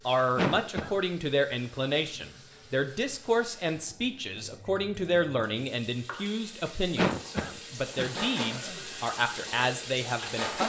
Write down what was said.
are much according to their inclination, their discourse and speeches according to their learning and infused opinions; but their deeds are after as they have been accustomed